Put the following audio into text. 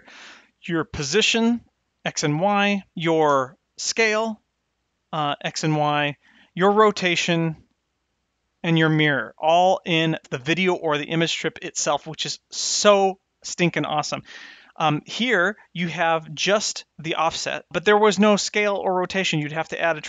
your position, X and Y, your scale, X and Y, your rotation, and your mirror, all in the video or the image strip itself, which is so stinking awesome. Here you have just the offset, but there was no scale or rotation. You'd have to add a